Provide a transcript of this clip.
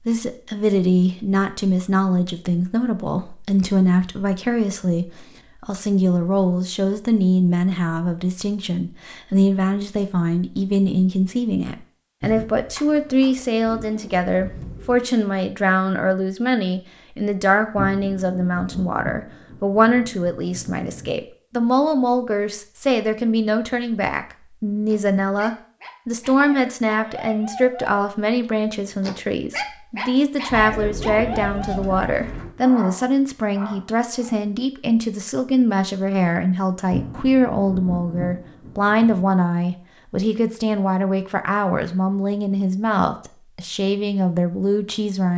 This avidity not to miss knowledge of things notable, and to enact vicariously all singular roles, shows the need men have of distinction, and the advantage they find even in conceiving it. And if but 2 or 3 sailed in together, fortune might drown or lose many in the dark windings of the mountain water, but 1 or 2 at least might escape. The Mulla mulgars say there can be no turning back. Nizanella. The storm had snapped and stripped off many branches from the trees. These the travelers dragged down to the water. Then with a sudden spring he thrust his hand deep into the silken mesh of her hair and held tight. Queer old Mulgar, blind of 1 eye, but he could stand wide awake for hours, mumbling in his mouth a shaving of their blue cheese rind.